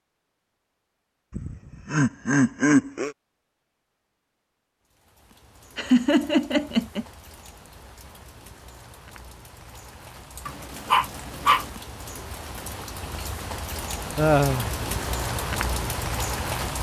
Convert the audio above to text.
(no speech)